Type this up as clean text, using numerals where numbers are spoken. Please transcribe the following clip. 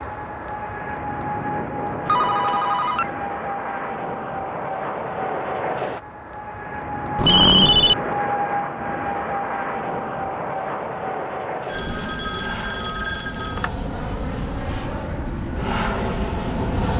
(no speech)